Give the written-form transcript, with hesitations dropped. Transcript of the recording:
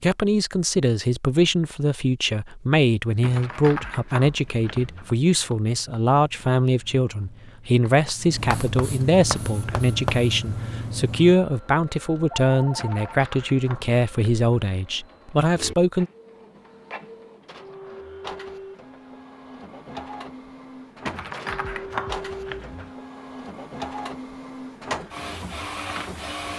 Japanese considers his provision for the future made when he has brought up and educated for usefulness a large family of children. He invests his capital in their support and education, secure of bountiful returns in their gratitude and care for his old age. But I have spoken.